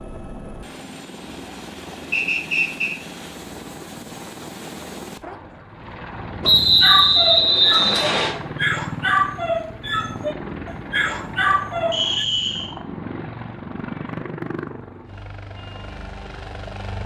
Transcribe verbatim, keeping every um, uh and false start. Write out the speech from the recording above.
(no speech)